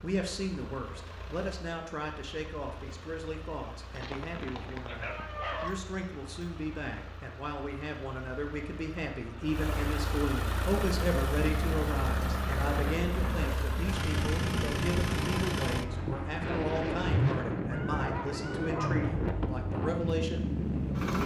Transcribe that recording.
We have seen the worst. Let us now try to shake off these grisly thoughts and be happy with one another. Your strength will soon be back, and while we have one another, we can be happy even in this gloom. Hope is ever ready to arise, and I began to think that these people, though given to evil ways, were after all kind-hearted and might listen to entreaty, like the revelation